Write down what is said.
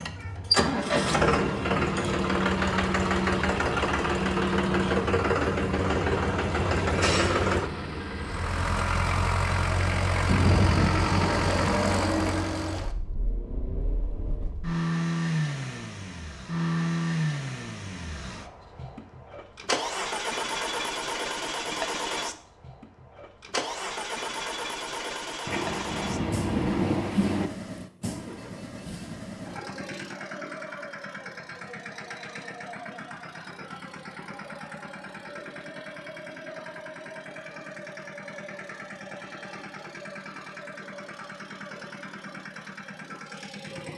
(no speech)